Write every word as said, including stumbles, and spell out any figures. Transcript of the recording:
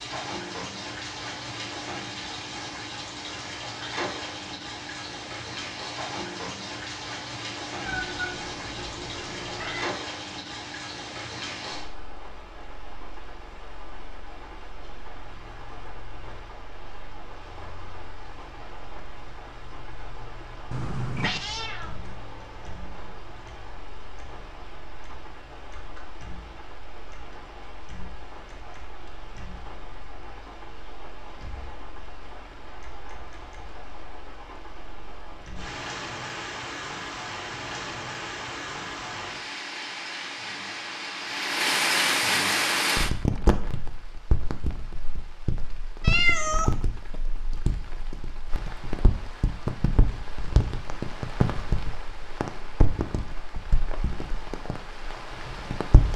(no speech)